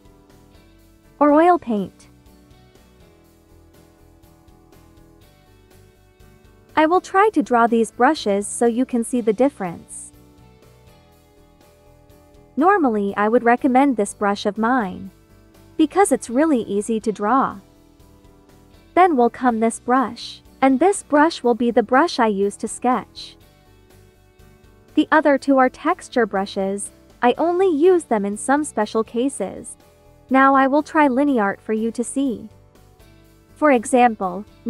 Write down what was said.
or oil paint. I will try to draw these brushes so you can see the difference. Normally, I would recommend this brush of mine, because it's really easy to draw. Then will come this brush, and this brush will be the brush I use to sketch. The other two are texture brushes. I only use them in some special cases. Now I will try linear art for you to see. For example,